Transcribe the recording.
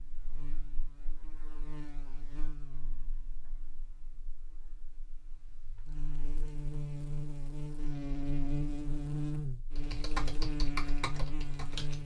(no speech)